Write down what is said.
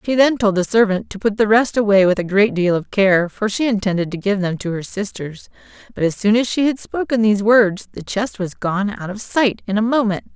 He then told the servant to put the rest away with a great deal of care, for she intended to give them to her sisters. But as soon as she had spoken these words, the chest was gone out of sight in a moment.